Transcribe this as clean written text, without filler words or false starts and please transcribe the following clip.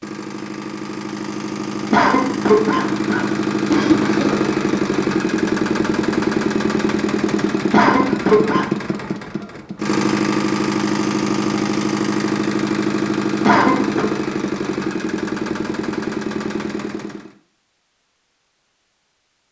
(no speech)